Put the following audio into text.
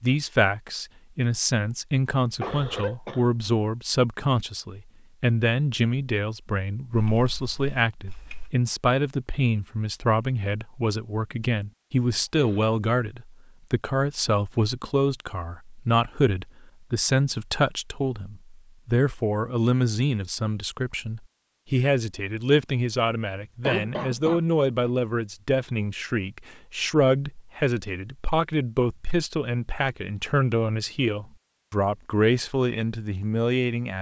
These facts, in a sense inconsequential, were absorbed subconsciously, and then Jimmie Dale's brain, remorselessly active, in spite of the pain from his throbbing head, was at work again. He was still well guarded. The car itself was a closed car, not hooded, the sense of touch told him. Therefore a limousine of some description. He hesitated, lifting his automatic, then, as though annoyed by Leverett's deafening shriek, shrugged, hesitated, pocketed both pistol and packet, and turned on his heel. Dropped gracefully into the humiliating